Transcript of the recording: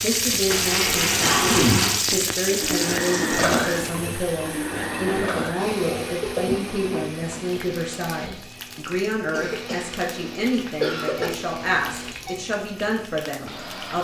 Mr. did his first on the pillow. He took a long look at plain people nestling to her side. Agree on earth as touching anything that they shall ask. It shall be done for them.